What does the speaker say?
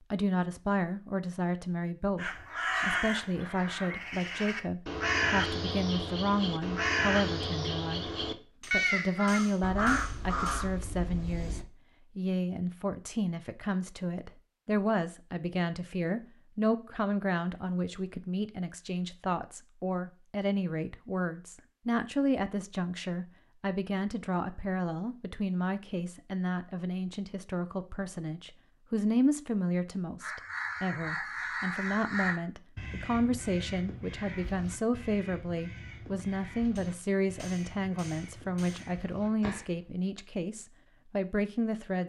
I do not aspire or desire to marry both, especially if I should, like Jacob, have to begin with the wrong one, however tender-eyed. But for divine Yoletta, I could serve 7 years, yea, and 14 if it comes to it. There was, I began to fear, no common ground on which we could meet and exchange thoughts, or, at any rate, words. Naturally, at this juncture, I began to draw a parallel between my case and that of an ancient historical personage, whose name is familiar to most, ever, and from that moment, the conversation, which had begun so favorably, was nothing but a series of entanglements from which I could only escape in each case by breaking the threads